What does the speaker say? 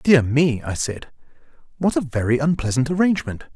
"Dear me," I said. "What a very unpleasant arrangement.